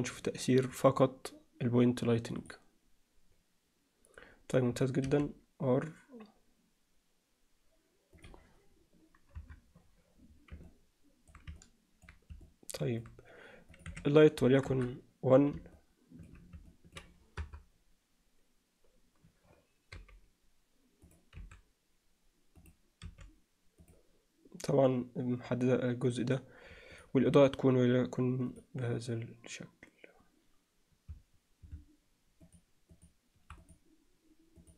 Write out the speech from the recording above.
نشوف تأثير فقط البوينت لايتنج. طيب ممتاز جدا. طيب اللايت وليكن 1. طبعا محددة الجزء ده، والإضاءة تكون وليكن بهذا الشكل.